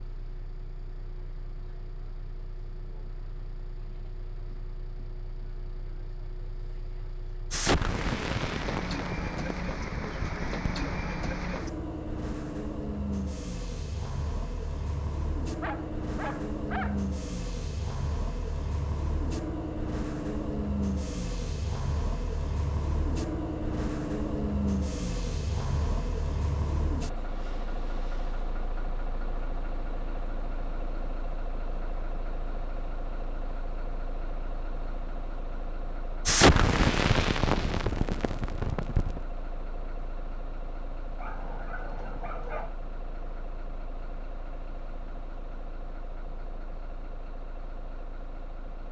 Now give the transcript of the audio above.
(no speech)